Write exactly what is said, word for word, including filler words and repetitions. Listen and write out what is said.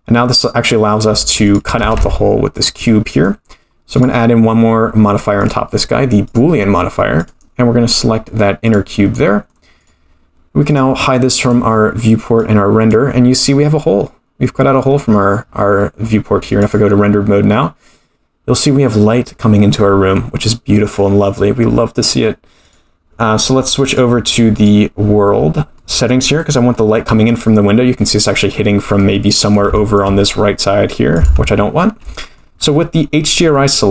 And now this actually allows us to cut out the hole with this cube here. So I'm going to add in one more modifier on top of this guy, the Boolean modifier, and we're going to select that inner cube there. We can now hide this from our viewport and our render, and you see we have a hole. We've cut out a hole from our, our viewport here. And if I go to rendered mode now, you'll see we have light coming into our room, which is beautiful and lovely. We love to see it. Uh, so let's switch over to the world settings here, because I want the light coming in from the window. You can see it's actually hitting from maybe somewhere over on this right side here, which I don't want. So with the H D R I select,